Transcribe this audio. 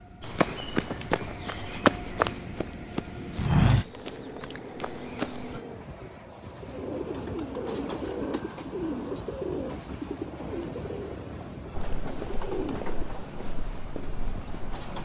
(no speech)